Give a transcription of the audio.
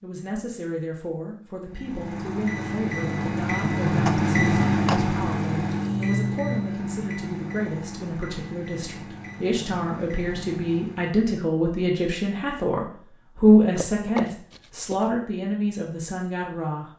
It was necessary, therefore, for the people to win the favor of the god or goddess who was most powerful, and was accordingly considered to be the greatest in a particular district. Ishtar appears to be identical with the Egyptian Hathor, who, as Sekhet, slaughtered the enemies of the sun god Ra.